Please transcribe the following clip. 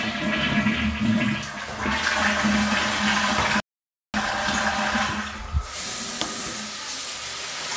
(no speech)